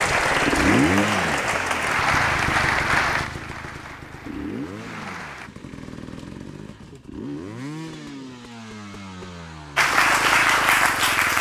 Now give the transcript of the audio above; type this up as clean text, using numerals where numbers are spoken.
(no speech)